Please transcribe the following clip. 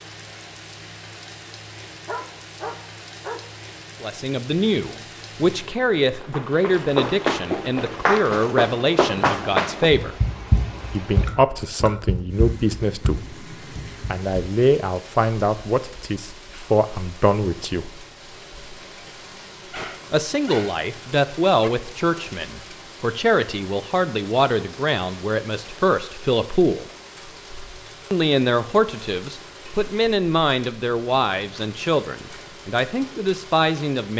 Blessing of the new, which carrieth the greater benediction and the clearer revelation of God's favor. You've been up to something you know business to, and I lay I'll find out what it is before I'm done with you. A single life doth well with churchmen, for charity will hardly water the ground where it must first fill a pool. Only in their hortatives put men in mind of their wives and children, and I think the despising of